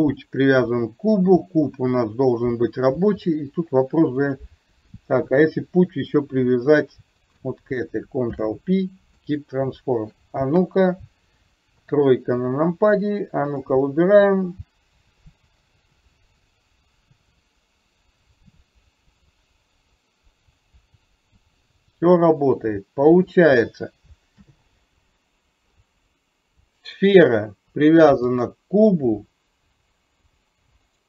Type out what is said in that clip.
Путь привязан к кубу. Куб у нас должен быть рабочий. И тут вопрос, так, а если путь еще привязать вот к этой, Ctrl-P, тип трансформ. А ну-ка, тройка на нампаде. А ну-ка, убираем. Все работает. Получается, сфера привязана к кубу.